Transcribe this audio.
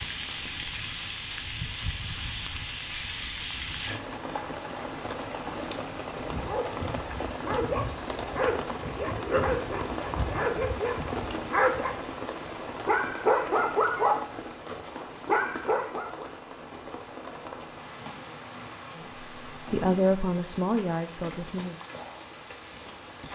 the other upon a small yard filled with manure.